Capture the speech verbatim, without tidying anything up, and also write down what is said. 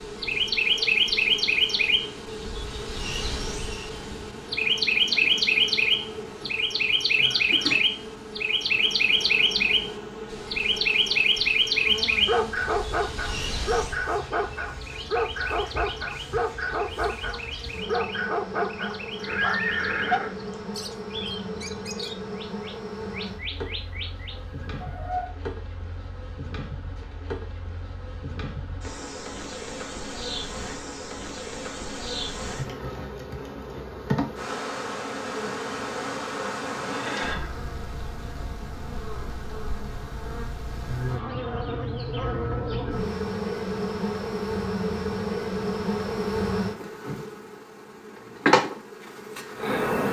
(no speech)